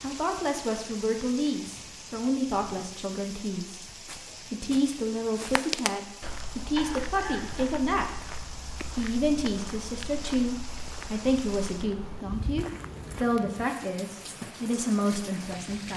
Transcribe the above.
How thoughtless was Roberto Lees, for only thoughtless children tease. He teased the little pussycat, he teased the puppy, take a nap. He even teased his sister too. I think he was a goof, don't you? Still, the fact is, it is a most unpleasant fact.